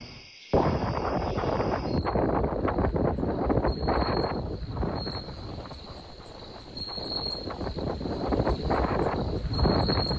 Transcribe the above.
(no speech)